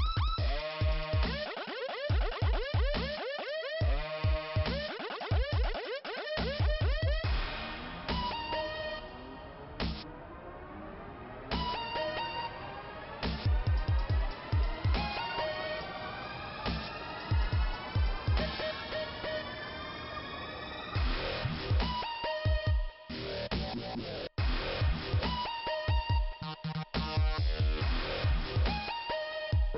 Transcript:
(no speech)